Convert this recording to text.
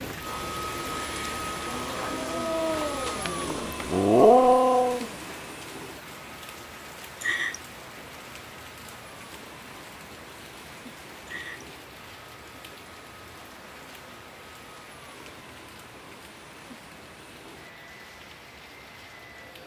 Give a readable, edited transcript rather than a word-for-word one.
(no speech)